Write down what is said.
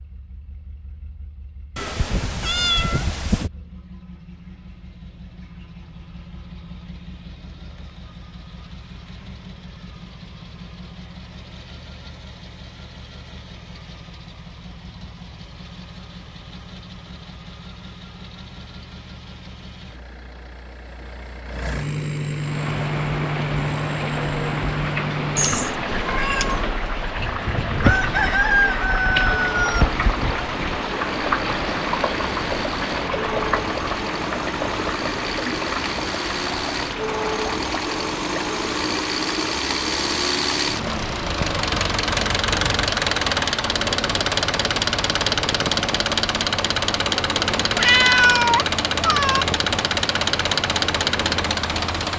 (no speech)